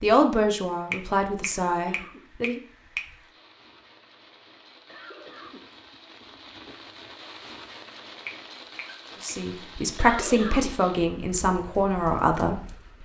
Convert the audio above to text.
The old bourgeois replied with a sigh that he... he's practicing pettifogging in some corner or other.